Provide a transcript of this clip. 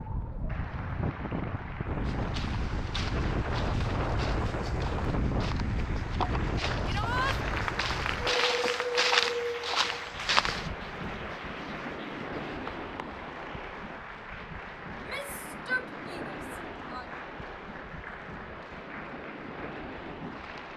(no speech)